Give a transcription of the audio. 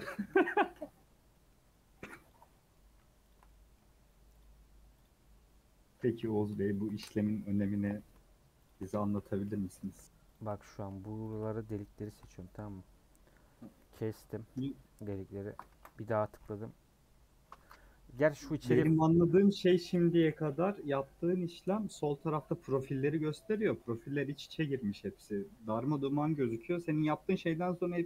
Peki Oğuz Bey, bu işlemin önemini bize anlatabilir misiniz? Bak şu an buraları, delikleri seçiyorum, tamam mı? Kestim delikleri. Bir daha tıkladım. Gel şu içeri. Benim anladığım şey, şimdiye kadar yaptığın işlem sol tarafta profilleri gösteriyor. Profiller iç içe girmiş hepsi. Darma duman gözüküyor. Senin yaptığın şeyden sonra